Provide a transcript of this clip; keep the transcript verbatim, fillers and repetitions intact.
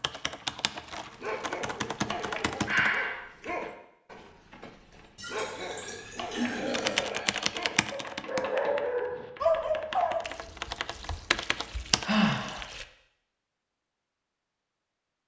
(no speech)